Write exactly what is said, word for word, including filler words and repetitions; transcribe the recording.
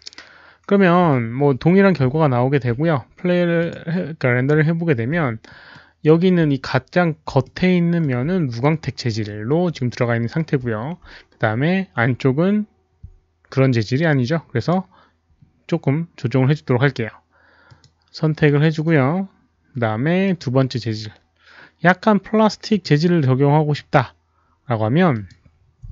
그러면 뭐 동일한 결과가 나오게 되고요. 플레이를 해, 그러니까 렌더를 해보게 되면 여기 있는 이 가장 겉에 있는 면은 무광택 재질로 지금 들어가 있는 상태고요. 그 다음에 안쪽은 그런 재질이 아니죠. 그래서 조금 조정을 해주도록 할게요. 선택을 해주고요. 그 다음에 두 번째 재질, 약간 플라스틱 재질을 적용하고 싶다 라고 하면